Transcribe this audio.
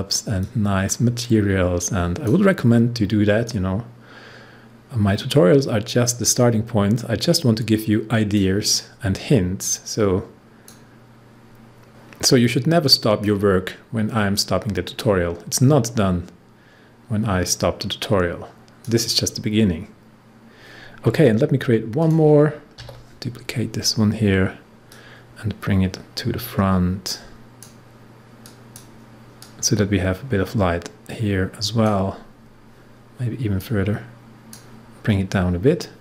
and nice materials, and I would recommend to do that, you know. My tutorials are just the starting point. I just want to give you ideas and hints. So you should never stop your work when I'm stopping the tutorial. It's not done when I stop the tutorial. This is just the beginning. Okay, and let me create one more. Duplicate this one here and bring it to the front so that we have a bit of light here as well. Maybe even further. Bring it down a bit.